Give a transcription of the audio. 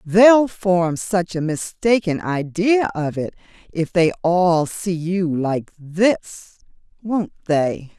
They'll form such a mistaken idea of it if they all see you like this, won't they?